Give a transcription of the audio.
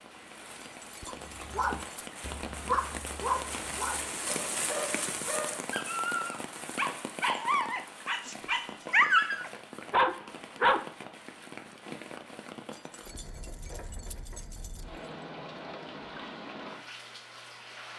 (no speech)